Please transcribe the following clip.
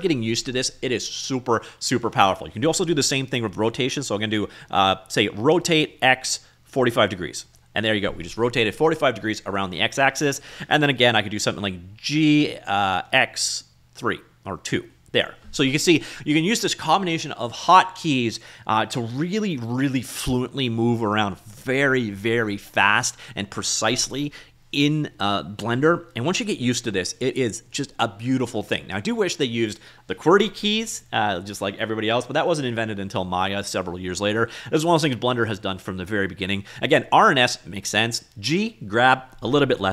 getting used to this, it is super, super powerful. You can also do the same thing with rotation. So I'm going to do, say, rotate X 45 degrees. And there you go. We just rotated 45 degrees around the X-axis. And then again, I could do something like GX3 or 2. There. So you can see, you can use this combination of hotkeys to really, really fluently move around very, very fast and precisely in Blender. And once you get used to this, it is just a beautiful thing. Now, I do wish they used the QWERTY keys, just like everybody else, but that wasn't invented until Maya several years later. This is one of those things Blender has done from the very beginning. Again, R and S makes sense. G, grab, a little bit less.